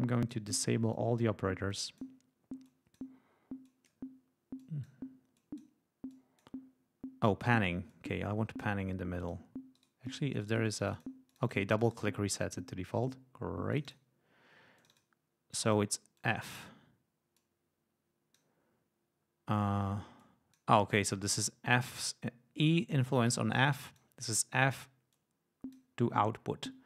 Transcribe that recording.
I'm going to disable all the operators. Oh, panning. Okay, I want panning in the middle. Actually, if there is a... Okay, double click resets it to default. Great. So it's F. Okay, so this is F's E influence on F. This is F to output.